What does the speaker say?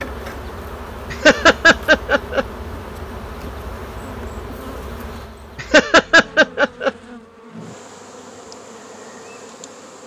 (no speech)